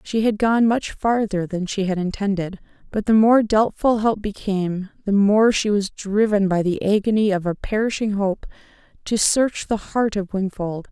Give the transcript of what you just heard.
She had gone much farther than she had intended, but the more doubtful help became, the more she was driven by the agony of a perishing hope to search the heart of Wingfold.